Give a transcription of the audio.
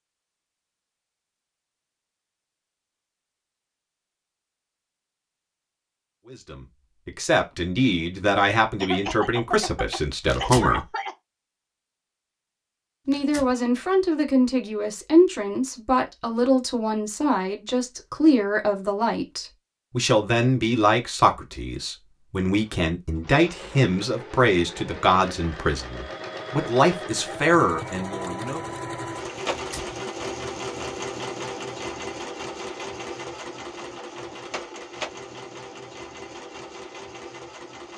Wisdom, except indeed that I happen to be interpreting Chrysippus instead of Homer. Neither was in front of the contiguous entrance, but a little to one side, just clear of the light. We shall then be like Socrates, when we can indite hymns of praise to the gods in prison. What life is fairer and more noble?